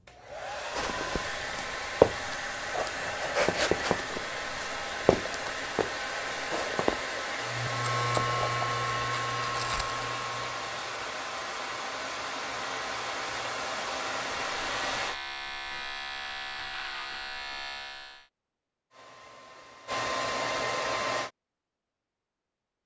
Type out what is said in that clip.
(no speech)